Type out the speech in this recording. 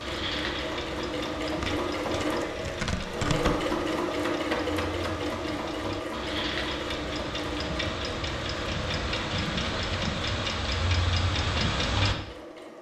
(no speech)